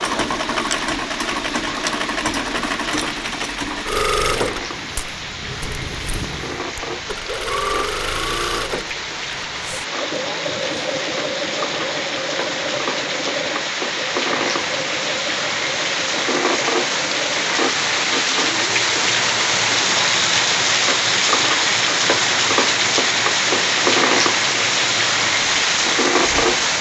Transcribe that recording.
(no speech)